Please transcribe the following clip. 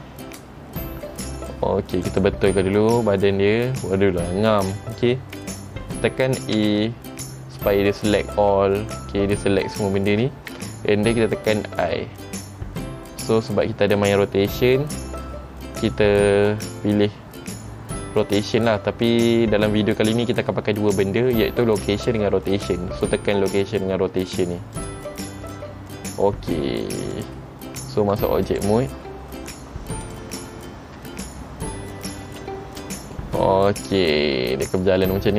Okey, kita betulkan dulu badan dia. Waduh lah, ngam. Okey, tekan A supaya dia select all. Okey, dia select semua benda ni. And then kita tekan I. So sebab kita ada main rotation, kita pilih rotation lah. Tapi dalam video kali ni kita akan pakai dua benda, iaitu location dengan rotation. So tekan location dengan rotation ni. Okey, so masuk object mode. Okey, dia akan berjalan macam ni.